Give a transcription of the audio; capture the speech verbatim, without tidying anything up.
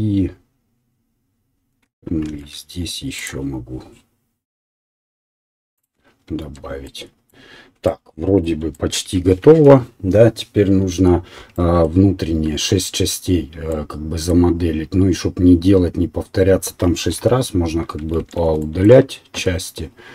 И здесь еще могу добавить. Так, вроде бы почти готово, да, теперь нужно э, внутренние шесть частей э, как бы замоделить, ну и чтобы не делать, не повторяться там шесть раз, можно как бы поудалять части.